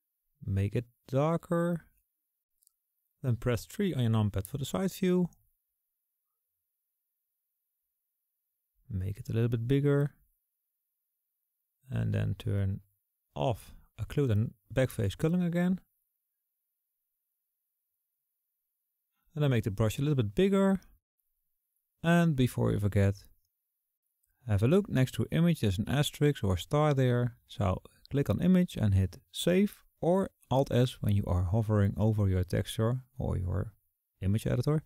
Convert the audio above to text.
make it darker. Then press 3 on your numpad for the side view. Make it a little bit bigger. And then turn off occlude and backface culling again. And then make the brush a little bit bigger. And before you forget, have a look next to image, there's an asterisk or star there. So click on image and hit save or Alt S when you are hovering over your texture or your image editor.